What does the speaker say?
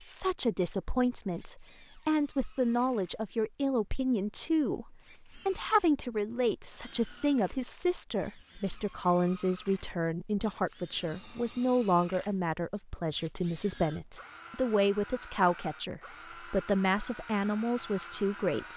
Such a disappointment, and with the knowledge of your ill opinion too, and having to relate such a thing of his sister." Mr. Collins's return into Hertfordshire was no longer a matter of pleasure to Mrs. Bennet, the way with its cow catcher, but the mass of animals was too great.